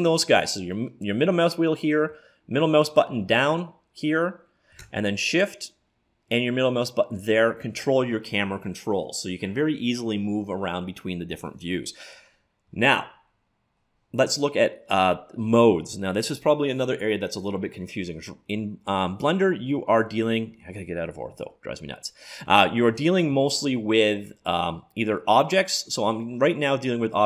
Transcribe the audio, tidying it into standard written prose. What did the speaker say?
those guys. So your middle mouse wheel here, middle mouse button down here, and then shift and your middle mouse button there control your camera controls. So you can very easily move around between the different views. Now, let's look at modes. Now, this is probably another area that's a little bit confusing. In Blender, you are dealing, I gotta get out of ortho, drives me nuts. You are dealing mostly with either objects. So I'm right now dealing with